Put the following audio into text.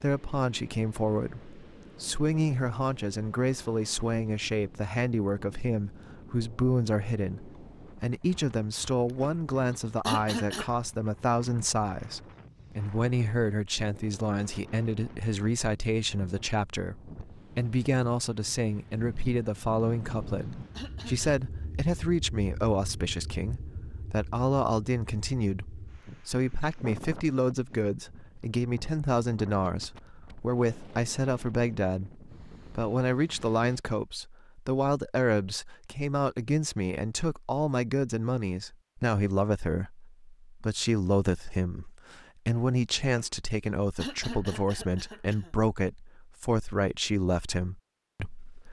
Thereupon she came forward, swinging her haunches and gracefully swaying a shape the handiwork of him whose boons are hidden, and each of them stole one glance of the eyes that cost them 1,000 sighs. And when he heard her chant these lines, he ended his recitation of the chapter, and began also to sing, and repeated the following couplet. She said, "It hath reached me, O auspicious king, that Ala al-Din continued, so he packed me 50 loads of goods, and gave me 10,000 dinars, wherewith I set out for Baghdad. But when I reached the lion's copse, the wild Arabs came out against me, and took all my goods and monies. Now he loveth her, but she loatheth him. And when he chanced to take an oath of triple divorcement, and broke it, forthright she left him.